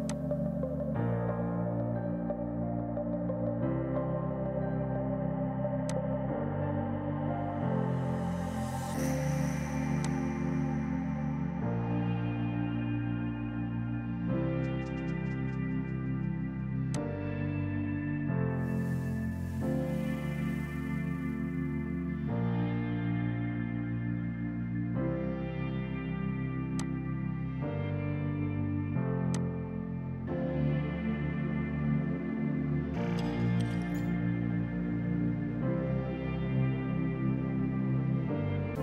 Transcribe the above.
(no speech)